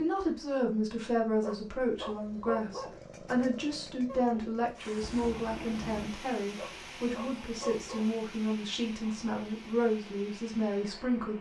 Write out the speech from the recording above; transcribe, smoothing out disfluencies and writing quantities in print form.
I did not observe Mr. Fairbrother's approach along the grass, and had just stooped down to lecture a small black and tan terrier, which would persist in walking on the sheet and smelling at the rose leaves as Mary sprinkled